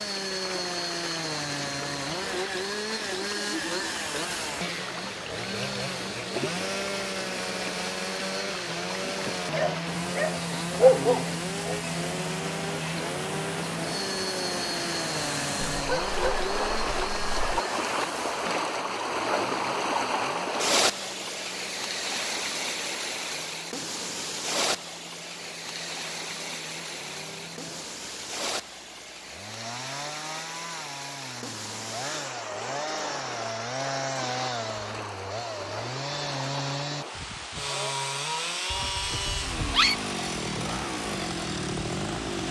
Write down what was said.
(no speech)